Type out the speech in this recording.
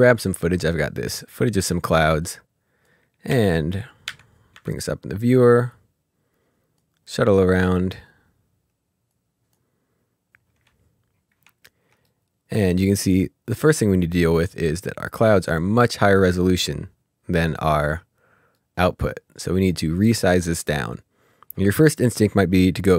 grab some footage. I've got this footage of some clouds, and bring this up in the viewer, shuttle around, and you can see the first thing we need to deal with is that our clouds are much higher resolution than our output. So we need to resize this down. And your first instinct might be to go